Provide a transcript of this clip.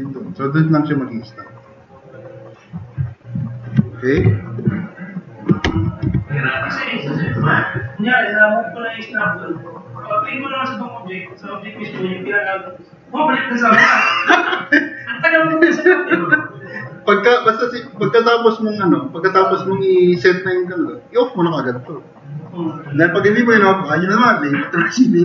Ito. So, doon lang siya mag-i-stop. Okay? Kasi, kunyari, naman ko na i-snap doon. Pag-play mo naman sa itong object, sa object mismo, yung pinag-out, balik na sa mga. Ang tagal mo na sa pagkatapos mong i-set na yung i-off mo na agad ito. Dahil pag hindi mo yun, yun naman, limit na